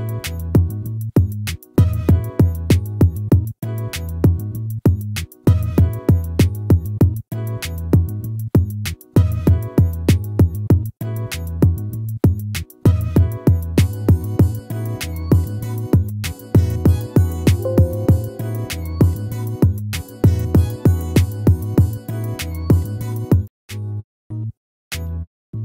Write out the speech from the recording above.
(no speech)